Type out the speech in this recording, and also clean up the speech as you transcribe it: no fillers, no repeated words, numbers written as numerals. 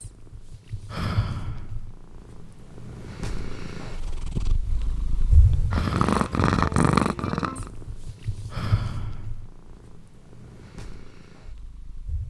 (no speech)